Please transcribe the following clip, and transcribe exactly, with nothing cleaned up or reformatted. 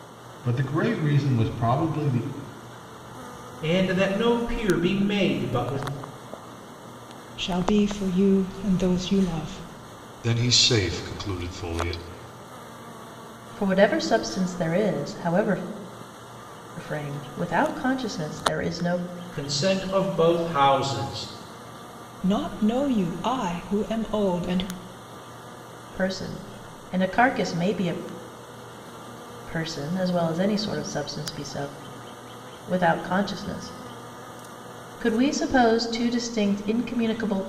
But the great reason was probably the... And that no peer being made but with... shall be for you and those you love. Then he's safe, concluded Folliot. For whatever substance there is, however framed, without consciousness there is no... consent of both houses. Not know you, I, who am old and... person. And a carcass may be a person, as well as any sort of substance be so, without consciousness. Could we suppose two distinct, incommunicable